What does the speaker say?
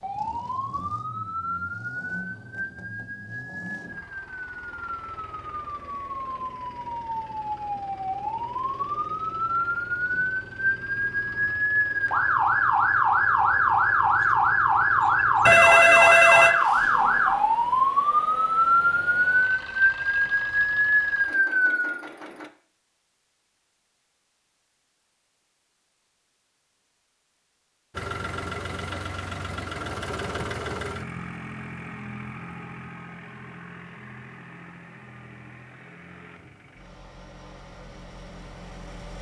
(no speech)